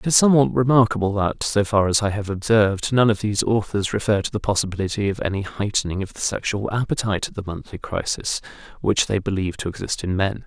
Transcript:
It is somewhat remarkable that, so far as I have observed, none of these authors refer to the possibility of any heightening of the sexual appetite at the monthly crisis, which they believe to exist in men.